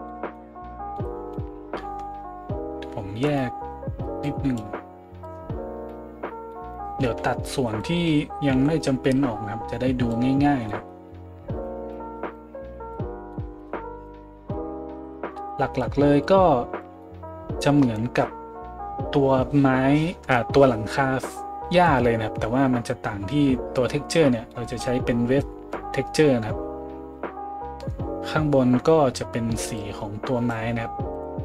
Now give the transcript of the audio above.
ผมแยกนิดหนึ่งเดี๋ยวตัดส่วนที่ยังไม่จำเป็นออกนะครับจะได้ดูง่ายๆนะหลักๆเลยก็จะเหมือนกับตัวไม้ตัวหลังคาหญ้าเลยนะครับแต่ว่ามันจะต่างที่ตัว texture เนี่ยเราจะใช้เป็น wave texture นะครับข้างบนก็จะเป็นสีของตัวไม้นะครับ